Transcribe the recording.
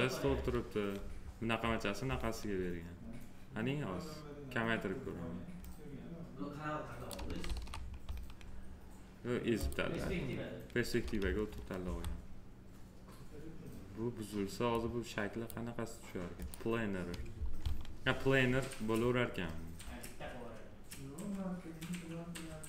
To'g'ri turibdi. Bunaqa machasi bunaqasiga bergan. Aning hozir kamaytirib ko'raman. Ezib tanlab. Perspektivaga o'tib tanlab qo'yaman. Bu buzilsa hozir bu shakli qanaqasi tushar ekan? Planer. Planer bo'laverar ekan.